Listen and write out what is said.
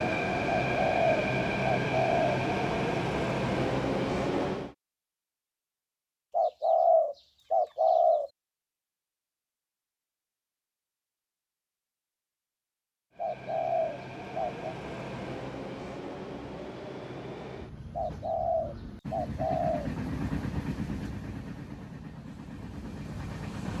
(no speech)